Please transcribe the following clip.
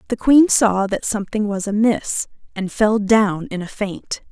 The queen saw that something was amiss, and fell down in a faint.